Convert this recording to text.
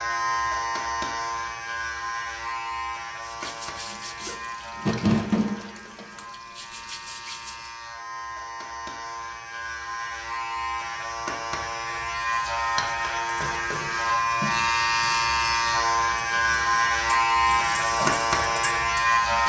(no speech)